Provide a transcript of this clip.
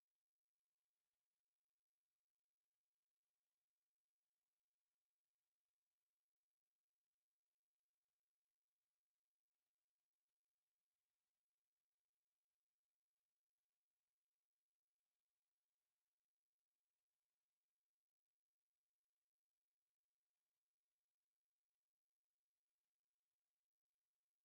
(no speech)